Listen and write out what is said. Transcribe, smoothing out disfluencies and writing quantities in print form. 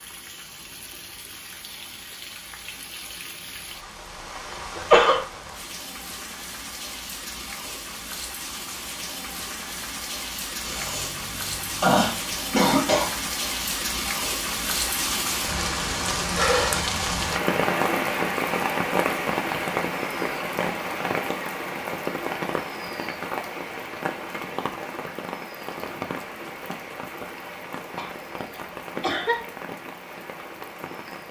(no speech)